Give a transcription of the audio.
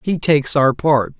He takes our part.